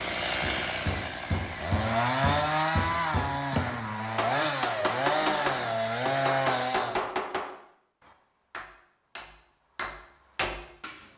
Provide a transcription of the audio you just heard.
(no speech)